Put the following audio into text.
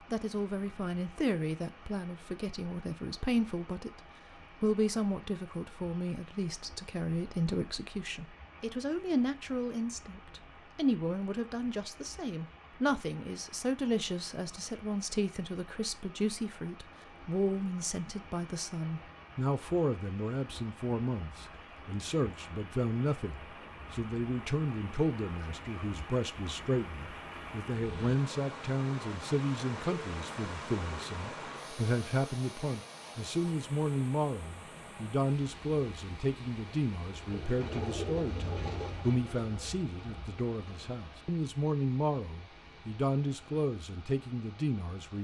That is all very fine in theory, that plan of forgetting whatever is painful, but it will be somewhat difficult for me, at least, to carry it into execution. It was only a natural instinct. Any woman would have done just the same. Nothing is so delicious as to set one's teeth into the crisp, juicy fruit, warm and scented by the sun. Now 4 of them were absent 4 months, and searched but found nothing. So they returned and told their master, whose breast was straightened, that they had ransacked towns and cities and countries for the thing they sought, but had happened upon it. As soon as morning morrowed, he donned his clothes, and taking the dinars, repaired to the storyteller, whom he found seated at the door of his house. As soon as morning morrowed, he donned his clothes, and taking the dinars,